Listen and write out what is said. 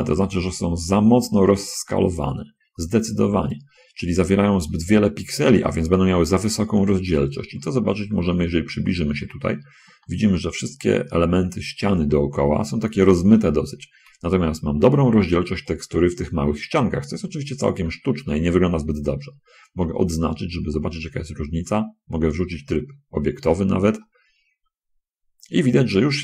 to znaczy, że są za mocno rozskalowane. Zdecydowanie. Czyli zawierają zbyt wiele pikseli, a więc będą miały za wysoką rozdzielczość. I to zobaczyć możemy, jeżeli przybliżymy się tutaj. Widzimy, że wszystkie elementy ściany dookoła są takie rozmyte dosyć. Natomiast mam dobrą rozdzielczość tekstury w tych małych ściankach, co jest oczywiście całkiem sztuczne i nie wygląda zbyt dobrze. Mogę odznaczyć, żeby zobaczyć, jaka jest różnica. Mogę wrzucić tryb obiektowy nawet. I widać, że już